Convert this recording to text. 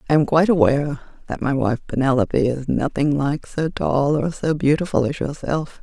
I'm quite aware that my wife Penelope is nothing like so tall or so beautiful as yourself.